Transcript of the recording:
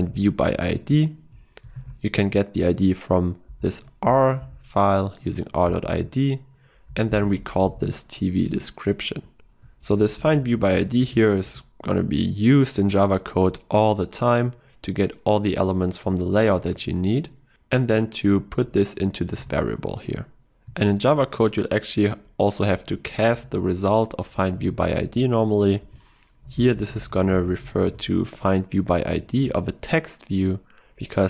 and view by ID. You can get the ID from this R file using r.id, and then we call this TV description. So this find view by ID here is going to be used in Java code all the time to get all the elements from the layout that you need, and then to put this into this variable here. And in Java code, you'll actually also have to cast the result of find view by ID normally. Here, this is going to refer to find view by ID of a text view, because